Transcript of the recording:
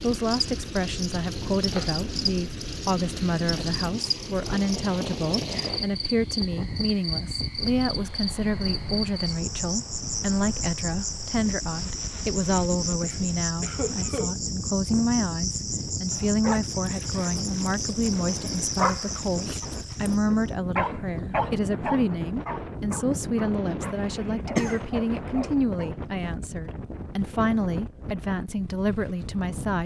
Those last expressions I have quoted about the august mother of the house were unintelligible and appeared to me meaningless. Leah was considerably older than Rachel, and like Edra, tender-eyed. It was all over with me now, I thought, and closing my eyes and feeling my forehead growing remarkably moist in spite of the cold, I murmured a little prayer. It is a pretty name, and so sweet on the lips that I should like to be repeating it continually, I answered. And finally, advancing deliberately to my side,